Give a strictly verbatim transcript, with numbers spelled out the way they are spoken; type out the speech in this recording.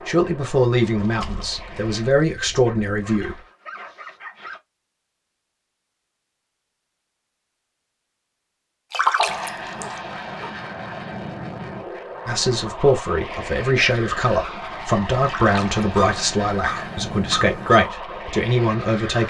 Shortly before leaving the mountains, there was a very extraordinary view. Masses of porphyry of every shade of colour, from dark brown to the brightest lilac, as it would escape great, to anyone overtaken